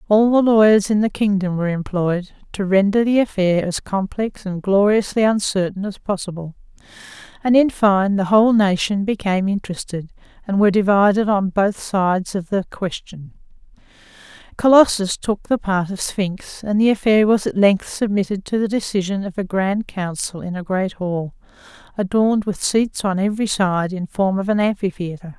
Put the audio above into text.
All the lawyers in the kingdom were employed to render the affair as complex and gloriously uncertain as possible, and in fine the whole nation became interested and were divided on both sides of the question. Colossus took the part of Sphinx, and the affair was at length submitted to the decision of a grand council in a great hall, adorned with seats on every side in form of an amphitheatre.